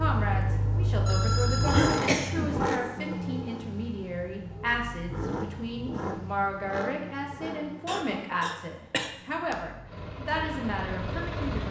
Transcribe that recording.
Comrades, we shall overthrow the government, who is there are 15 intermediary acids between margaric acid and formic acid. However, that is a matter of perfectly different